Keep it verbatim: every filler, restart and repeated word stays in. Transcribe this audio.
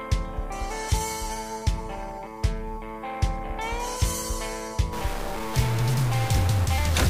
(no speech)